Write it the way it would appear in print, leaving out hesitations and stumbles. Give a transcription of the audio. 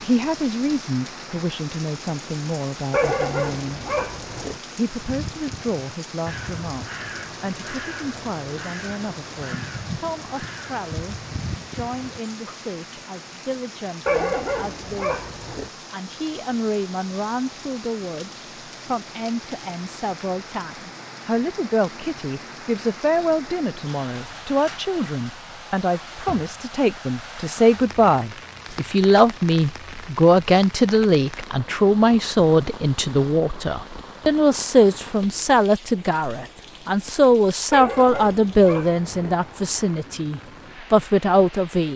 He had his reasons for wishing to know something more about Evelyn Norman. He proposed to withdraw his last remark, and to put his inquiries under another form. "Tom Ostrello joined in the search as diligently as the rest, and he and Raymond ran through the woods from end to end several times. Her little girl Kitty gives a farewell dinner to morrow to our children, and I've promised to take them to say good bye. If you love me, go again to the lake and throw my sword into the water." Then was searched from cellar to garret, and so were several other buildings in that vicinity, but without avail.